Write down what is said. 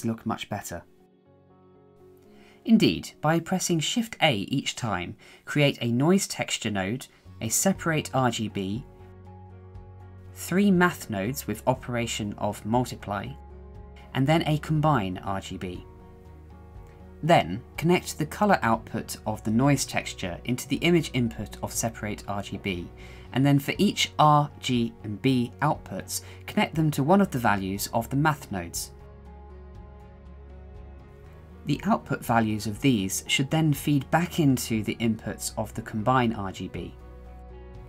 look much better. Indeed, by pressing Shift-A each time, create a noise texture node, a separate RGB, 3 math nodes with operation of multiply, and then a combine RGB. Then connect the colour output of the noise texture into the image input of separate RGB, and then for each R, G and B outputs, connect them to one of the values of the math nodes. The output values of these should then feed back into the inputs of the combine RGB.